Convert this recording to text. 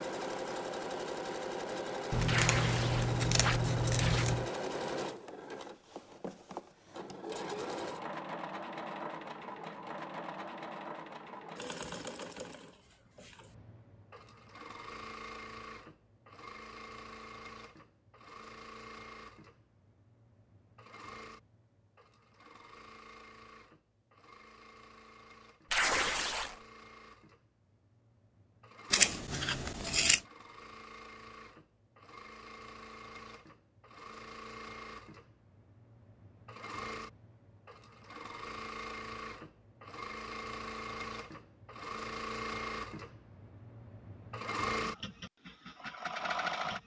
(no speech)